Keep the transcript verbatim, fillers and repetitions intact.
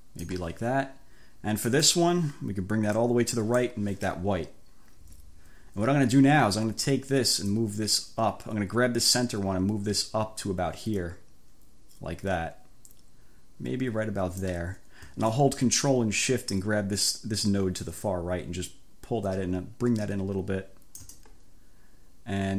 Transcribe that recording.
maybe like that. And for this one, we could bring that all the way to the right and make that white. And what I'm going to do now is I'm going to take this and move this up. I'm going to grab the center one and move this up to about here, like that. Maybe right about there. And I'll hold Control and Shift and grab this, this node to the far right and just pull that in and bring that in a little bit. And